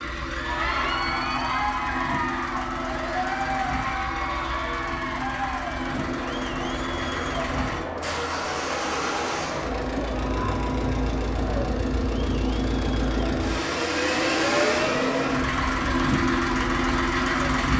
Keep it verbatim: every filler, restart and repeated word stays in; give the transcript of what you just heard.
(no speech)